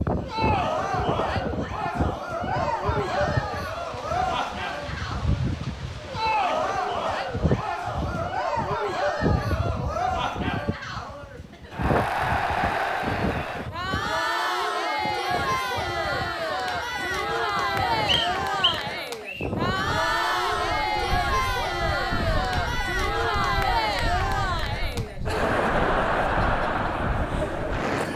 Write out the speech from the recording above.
(no speech)